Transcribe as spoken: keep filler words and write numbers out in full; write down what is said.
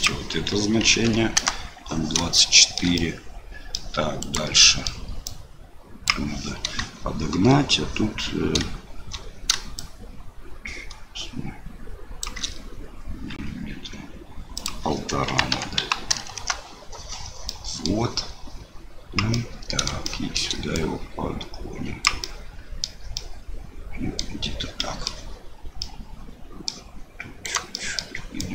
Вот это значение. Там двадцать четыре. Так, дальше. Надо подогнать. А тут... Э, полтора надо. Вот. Ну, так, и сюда его подгоним. Где-то так.